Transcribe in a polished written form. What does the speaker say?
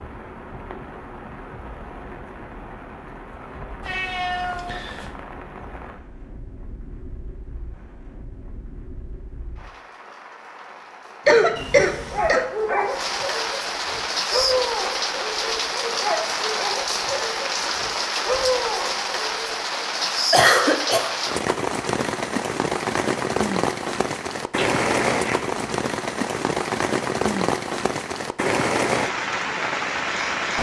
(no speech)